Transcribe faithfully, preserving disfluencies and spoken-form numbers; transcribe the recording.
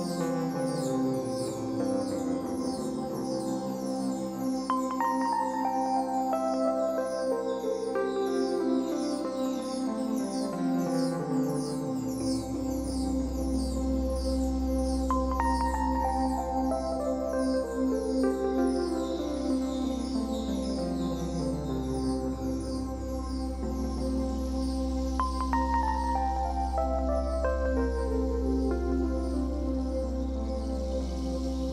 (no speech)